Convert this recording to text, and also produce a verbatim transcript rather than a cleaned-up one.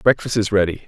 Breakfast is ready.